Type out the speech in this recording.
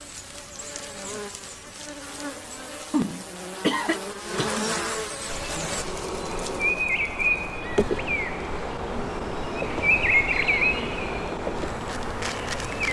(no speech)